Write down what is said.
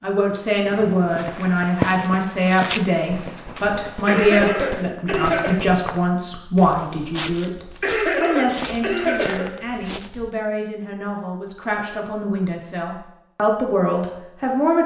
I won't say another word when I have had my say out today, but, my dear, let me ask you just once, why did you do it? Ernest entered her room. Annie, still buried in her novel, was crouched up on the windowsill. Out the world. Have more